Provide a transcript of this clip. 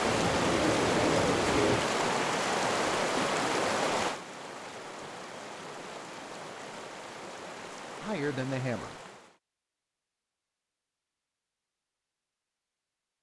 Higher than the hammer.